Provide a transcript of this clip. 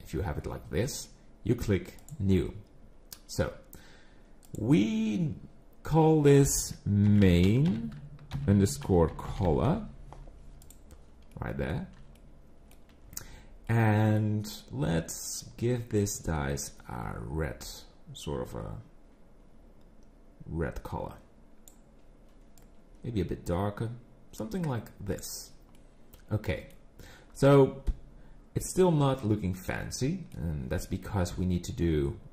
if you have it like this, you click New. So we call this main underscore color right there. And let's give this dice a red, sort of a red color. Maybe a bit darker, something like this. Okay, so it's still not looking fancy, and that's because we need to do